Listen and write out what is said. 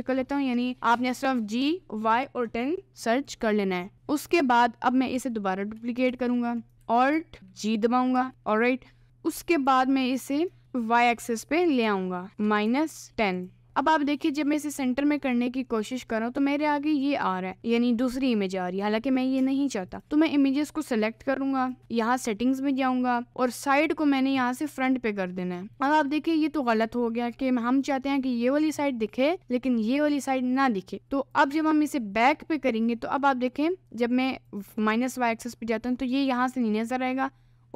कर लेता हूँ, यानी आपने सिर्फ G, Y और 10 सर्च कर लेना है। उसके बाद अब मैं इसे दोबारा डुप्लीकेट करूंगा, Alt G दबाऊंगा, ऑलराइट। उसके बाद मैं इसे Y एक्सिस पे ले आऊंगा -10। अब आप देखिए जब मैं इसे सेंटर में करने की कोशिश कर रहा हूँ तो मेरे आगे ये आ रहा है, यानी दूसरी इमेज आ रही है, हालांकि मैं ये नहीं चाहता। तो मैं इमेजेस को सिलेक्ट करूंगा, यहाँ सेटिंग्स में जाऊंगा और साइड को मैंने यहाँ से फ्रंट पे कर देना है। अब आप देखिए ये तो गलत हो गया कि हम चाहते हैं कि ये वाली साइड दिखे लेकिन ये वाली साइड ना दिखे। तो अब जब हम इसे बैक पे करेंगे तो अब आप देखें जब मैं -Y एक्सिस पे जाता हूँ तो ये यहाँ से नहीं नजर आएगा